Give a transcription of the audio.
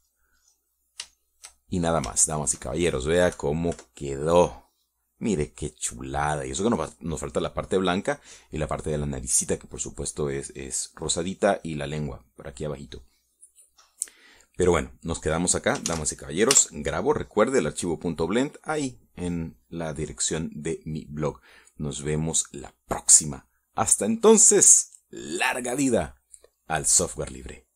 Y nada más, damas y caballeros, vea cómo quedó. Mire qué chulada. Y eso que nos falta la parte blanca y la parte de la naricita, que por supuesto es rosadita, y la lengua por aquí abajito. Pero bueno, nos quedamos acá, damas y caballeros. Grabo, recuerde el archivo .blend ahí en la dirección de mi blog. Nos vemos la próxima. Hasta entonces, larga vida al software libre.